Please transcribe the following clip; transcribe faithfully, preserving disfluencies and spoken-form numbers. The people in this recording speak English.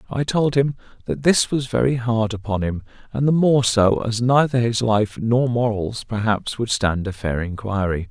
I told him that this was very hard upon him, and the more so as neither his life nor morals perhaps would stand a fair inquiry.